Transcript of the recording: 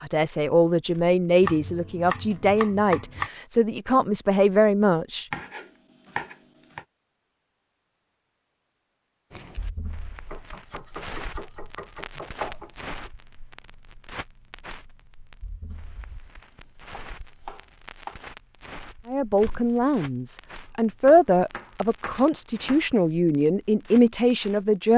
I dare say all the Germain ladies are looking after you day and night, so that you can't misbehave very much. Balkan lands, and further of a constitutional union in imitation of the German